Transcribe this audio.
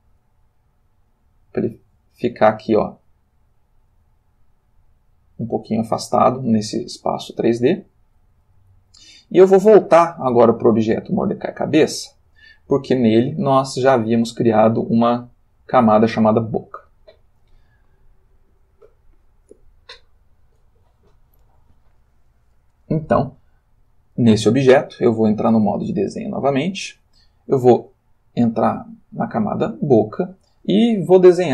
para ele ficar aqui, ó, um pouquinho afastado nesse espaço 3D. E eu vou voltar agora para o objeto Mordecai Cabeça, porque nele nós já havíamos criado uma camada chamada boca. Então, nesse objeto, eu vou entrar no modo de desenho novamente. Eu vou entrar na camada boca e vou desenhar